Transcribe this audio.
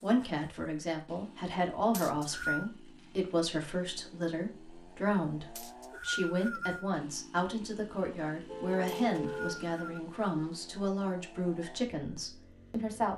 One cat, for example, had had all her offspring, it was her first litter, drowned. She went at once out into the courtyard where a hen was gathering crumbs to a large brood of chickens. Herself.